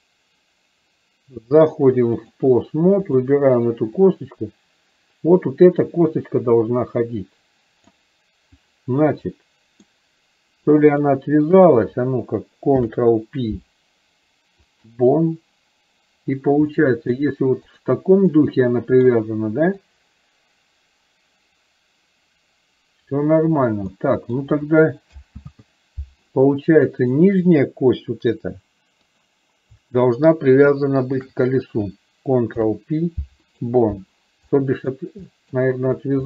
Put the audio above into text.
Заходим в POS Mode, выбираем эту косточку. Вот эта косточка должна ходить. Значит, то ли она отвязалась, а ну-ка, Ctrl-P, Bone. И получается, если вот в таком духе она привязана, да? Все нормально. Так, ну тогда получается нижняя кость вот эта должна привязана быть к колесу. Ctrl-P, Bone. То бишь, наверное, отвязалась.